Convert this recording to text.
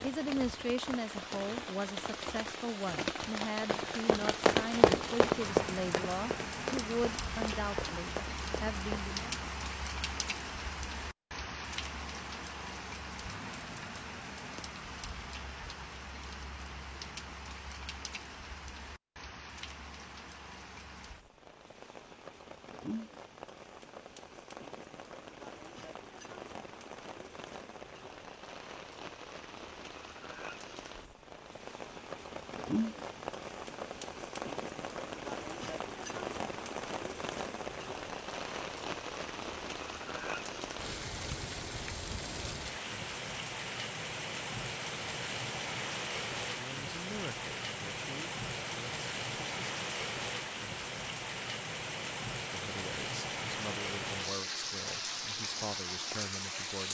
His administration as a whole was a successful one, and had he not signed the Fugitive Slave Law, he would undoubtedly have been demoted. It was a miracle of virtue, benevolence, and persistency. The Hooderays, whose mother lived in Warwick Square, and whose father was chairman of the board